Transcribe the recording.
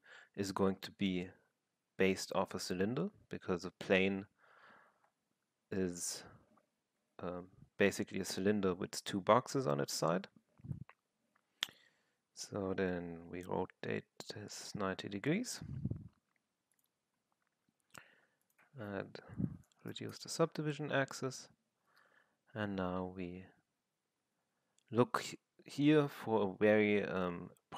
is going to be based off a cylinder, because a plane is basically a cylinder with two boxes on its side. So then we rotate this 90 degrees and reduce the subdivision axis, and now we look here for a very